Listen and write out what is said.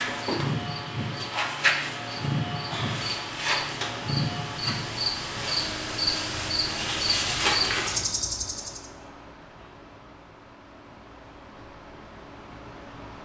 (no speech)